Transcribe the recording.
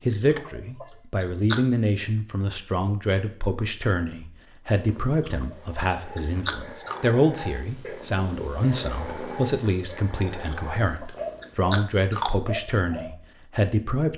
His victory, by relieving the nation from the strong dread of popish tyranny, had deprived him of half his influence. Their old theory, sound or unsound, was at least complete and coherent. Strong dread of popish tyranny had deprived